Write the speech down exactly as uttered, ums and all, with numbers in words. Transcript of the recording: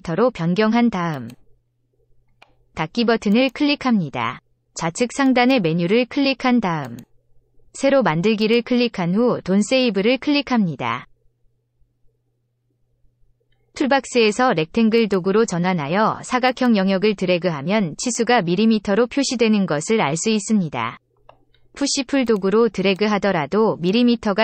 미터로 변경한 다음 닫기 버튼을 클릭합니다. 좌측 상단의 메뉴를 클릭한 다음 새로 만들기를 클릭한 후 돈 세이브를 클릭합니다. 툴박스에서 렉탱글 도구로 전환하여 사각형 영역을 드래그하면 치수가 밀리미터로 표시되는 것을 알 수 있습니다. 푸시풀 도구로 드래그 하더라도 밀리미터가